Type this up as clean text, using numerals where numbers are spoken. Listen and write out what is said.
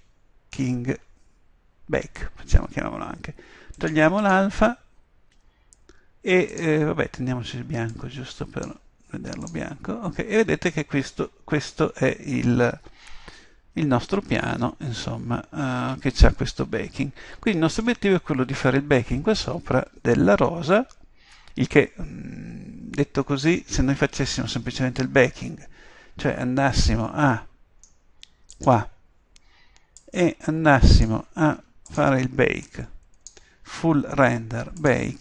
king back, facciamo, chiamiamolo anche, togliamo l'alfa e vabbè, teniamoci il bianco giusto per vederlo bianco, ok, e vedete che questo è il nostro piano, insomma, che c'ha questo backing. Quindi il nostro obiettivo è quello di fare il backing qua sopra della rosa, il che, detto così, se noi facessimo semplicemente il backing, cioè andassimo a qua e andassimo a fare il bake, full render bake,